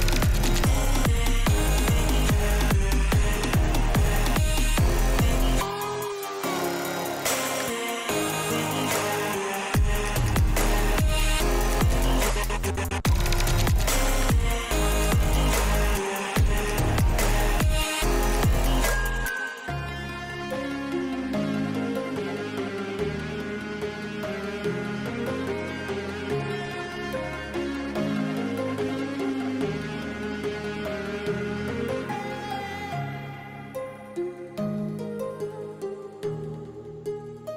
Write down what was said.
(no speech)